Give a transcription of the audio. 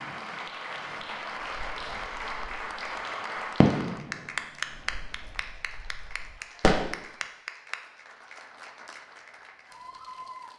(no speech)